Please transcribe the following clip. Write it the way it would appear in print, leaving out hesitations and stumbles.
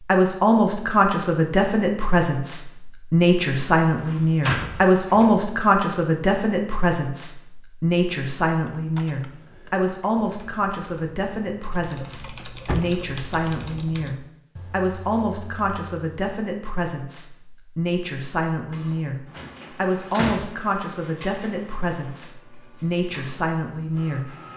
I was almost conscious of a definite presence, nature silently near. I was almost conscious of a definite presence, nature silently near. I was almost conscious of a definite presence, nature silently near. I was almost conscious of a definite presence, nature silently near. I was almost conscious of a definite presence, nature silently near.